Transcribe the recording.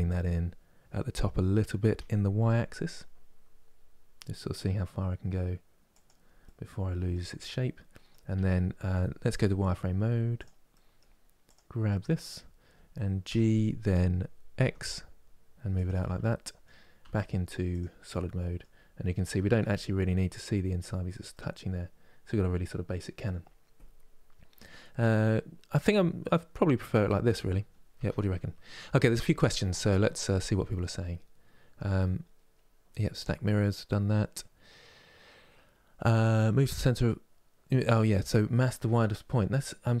that in at the top a little bit in the y-axis, just sort of see how far I can go before I lose its shape. And then let's go to wireframe mode, grab this, and G, then X, and move it out like that, back into solid mode. And you can see we don't actually really need to see the inside because it's touching there. So we've got a really sort of basic cannon. I think I'd probably prefer it like this, really. Yeah, what do you reckon? Okay, there's a few questions, so let's see what people are saying. Yeah, stack mirrors, done that. Move to the center of, oh yeah, so mask the widest point. That's